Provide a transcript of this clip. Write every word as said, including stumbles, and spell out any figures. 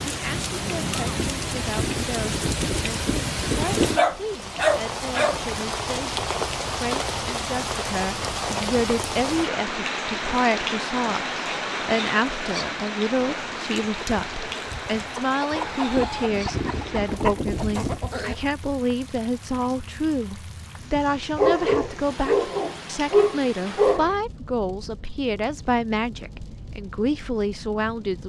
asking them questions without those answers quite seemed that they shouldn't say. Frank and Jessica exerted every effort to quiet her sobs, and after a little she looked up, and smiling through her tears, said brokenly, "I can't believe that it's all true, that I shall never have to go back." A second later, five gulls appeared as by magic, and gleefully surrounded